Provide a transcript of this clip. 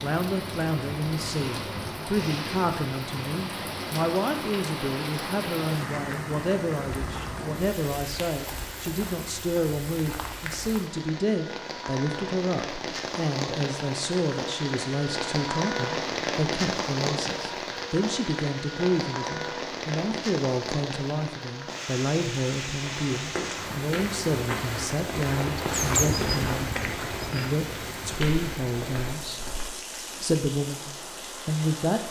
Flounder, flounder in the sea, prithee hearken unto me. My wife Ilsebil will have her own way, whatever I wish, whatever I say. She did not stir or move, and seemed to be dead. They lifted her up, and as they saw that she was laced too tightly, they cut the laces. Then she began to breathe a little, and after a while came to life again. They laid her upon a bier, and all 7 of them sat down and wept hard, and wept 3 whole days. Said the woman, and with that